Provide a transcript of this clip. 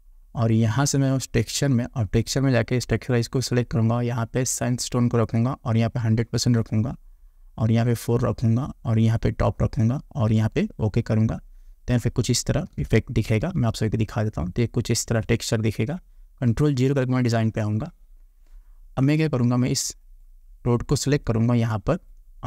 और यहाँ से मैं उस टेक्सचर में जाके इस टेक्सचराइज को सिलेक्ट करूँगा, यहाँ पे सैंडस्टोन को रखूँगा और यहाँ पे 100% रखूँगा और यहाँ पे 4 रखूँगा और यहाँ पे टॉप रखूँगा और यहाँ पे ओके करूँगा। तो फिर कुछ इस तरह इफेक्ट दिखेगा। मैं आप सभी को दिखा देता हूँ। तो कुछ इस तरह टेक्सचर दिखेगा। Ctrl 0 करके मैं डिज़ाइन पे आऊँगा। अब मैं क्या करूँगा, मैं इस रोड को सिलेक्ट करूँगा यहाँ पर